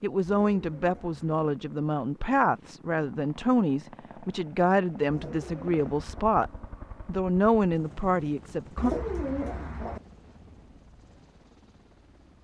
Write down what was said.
It was owing to Beppo's knowledge of the mountain paths, rather than Tony's, which had guided them to this agreeable spot, though no one in the party except